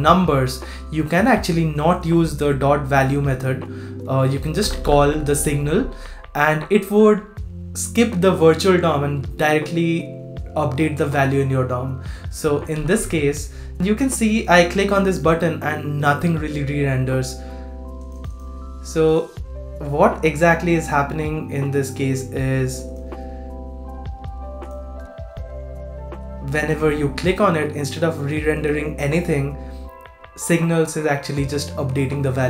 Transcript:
numbers, you can actually not use the dot value method. You can just call the signal and it would skip the virtual DOM and directly update the value in your DOM. So in this case, you can see I click on this button and nothing really re-renders. So what exactly is happening in this case is whenever you click on it, instead of re-rendering anything, Signals is actually just updating the value